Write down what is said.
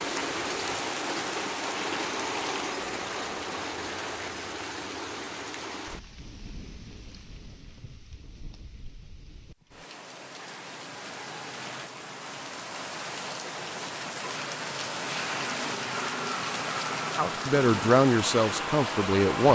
Better drown yourselves comfortably at once.